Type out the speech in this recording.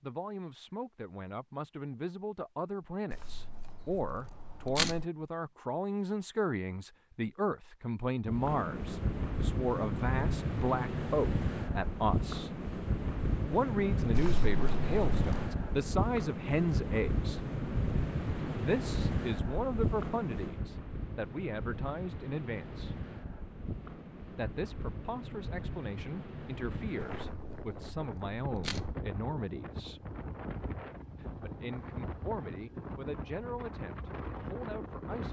The volume of smoke that went up must have been visible to other planets. Or, tormented with our crawlings and scurryings, the Earth complained to Mars, swore a vast black oath at us. One reads in the newspapers of hailstones the size of hens' eggs. This is one of the profundities that we advertised in advance. That this preposterous explanation interferes with some of my own enormities. But in conformity with a general attempt to hold out for ice